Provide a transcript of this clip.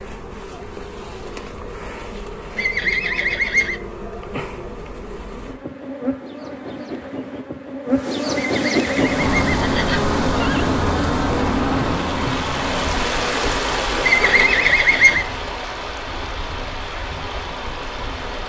(no speech)